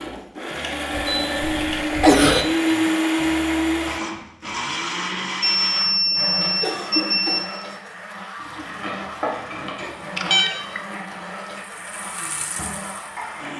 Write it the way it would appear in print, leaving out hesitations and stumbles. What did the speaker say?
(no speech)